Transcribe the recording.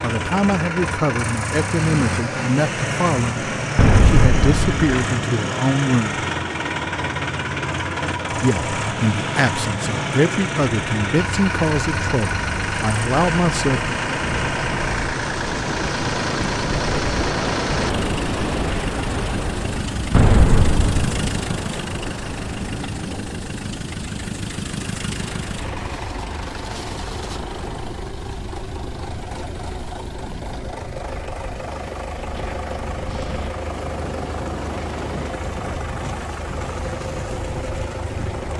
By the time I had recovered, my equanimity enough to follow, she had disappeared into her own room. Yet, in the absence of every other convincing cause of trouble, I allowed myself